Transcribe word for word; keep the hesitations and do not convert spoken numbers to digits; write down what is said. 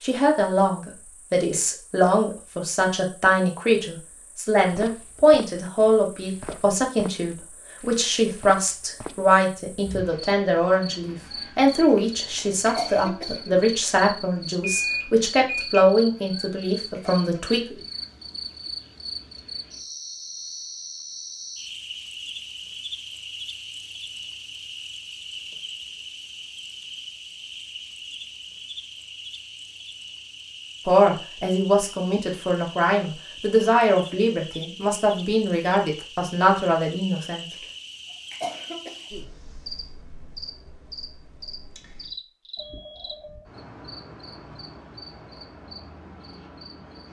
She had a long, that is, long for such a tiny creature, slender, pointed hollow beak or sucking tube, which she thrust right into the tender orange leaf, and through which she sucked up the rich sap or juice which kept flowing into the leaf from the twig. For, as he was committed for no crime, the desire of liberty must have been regarded as natural and innocent.